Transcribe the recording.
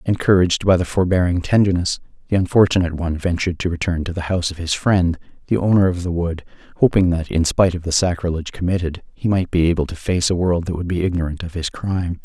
Encouraged by the forbearing tenderness, the unfortunate one ventured to return to the house of his friend, the owner of the wood, hoping that, in spite of the sacrilege committed, he might be able to face a world that would be ignorant of his crime.